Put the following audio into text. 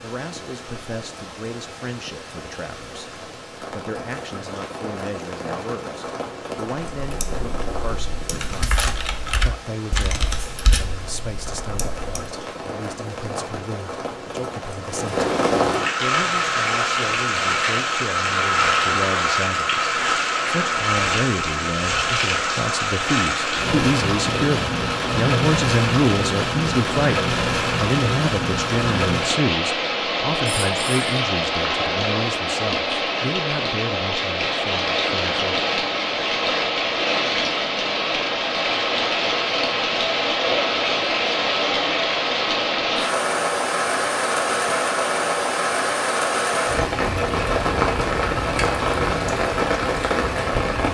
The rascals professed the greatest friendship for the trappers, but their actions not fully measured their words. The white men looked at Carson for a time. But they were dry, and space to stand upright, at least in principle room, which occupied the centre. Their movements were more slowly and with great care in order to allow the savages. Such invariably large intellect thoughts of the thieves could easily secure them. Young horses and mules are easily frightened, and in the havoc which generally ensues, oftentimes great injuries done to the runaways themselves. They would not dare to venture out far from their fort.